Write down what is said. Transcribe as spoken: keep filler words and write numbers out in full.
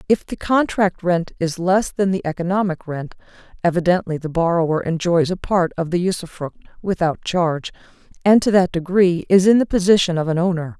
If the contract rent is less than the economic rent, evidently the borrower enjoys a part of the usufruct without charge, and to that degree is in the position of an owner.